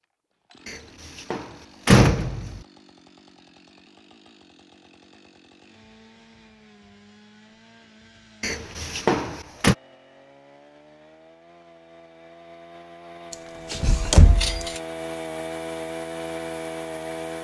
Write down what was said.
(no speech)